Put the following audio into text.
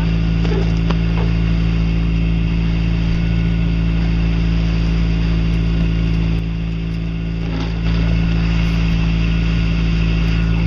(no speech)